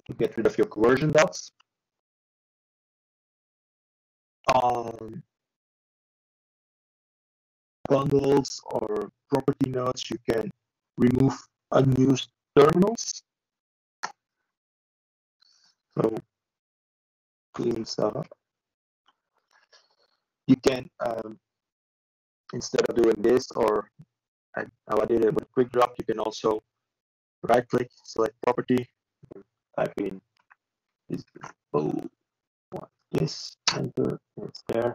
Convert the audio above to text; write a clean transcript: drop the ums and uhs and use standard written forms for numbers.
get rid of your coercion dots. Bundles or property nodes, you can remove unused terminals. So clean stuff up. You can, instead of doing this, or how I did it with quick drop, you can also right click, select property, type in this bold, enter, it's there.